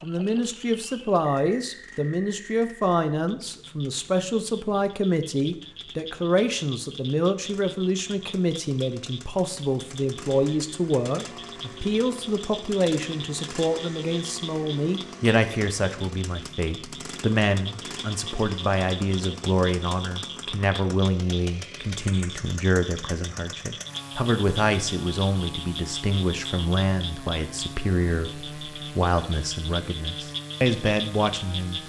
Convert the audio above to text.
from the Ministry of Supplies, the Ministry of Finance, from the Special Supply Committee, declarations that the Military Revolutionary Committee made it impossible for the employees to work, appeals to the population to support them against Smolny. Yet I fear such will be my fate. The men, unsupported by ideas of glory and honor, can never willingly continue to endure their present hardship. Covered with ice, it was only to be distinguished from land by its superior wildness and ruggedness. By his bed, watching him,